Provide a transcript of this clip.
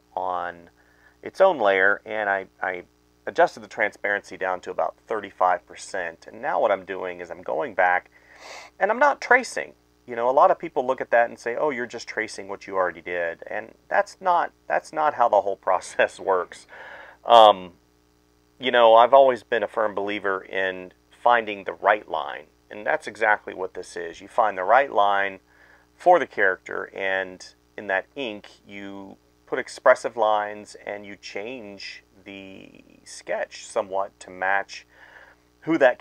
on its own layer, and I adjusted the transparency down to about 35%. And now what I'm doing is I'm going back and I'm not tracing. You know, a lot of people look at that and say, oh, you're just tracing what you already did. And that's not how the whole process works. You know, I've always been a firm believer in finding the right line. And that's exactly what this is. You find the right line for the character, and in that ink, you put expressive lines and you change the sketch somewhat to match who that